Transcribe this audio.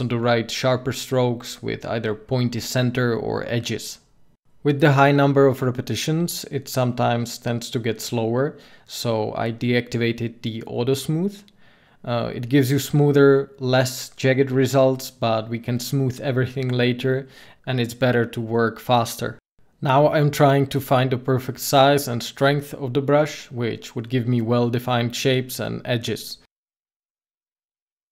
to write sharper strokes with either pointy center or edges. With the high number of repetitions, it sometimes tends to get slower, so I deactivated the auto smooth. It gives you smoother, less jagged results, but we can smooth everything later and it's better to work faster. Now I'm trying to find the perfect size and strength of the brush, which would give me well-defined shapes and edges.